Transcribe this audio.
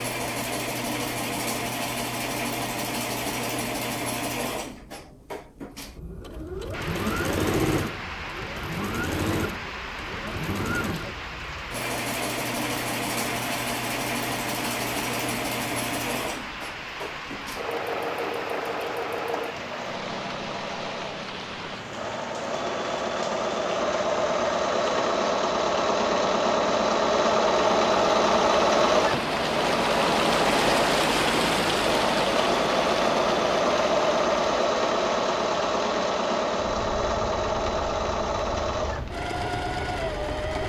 (no speech)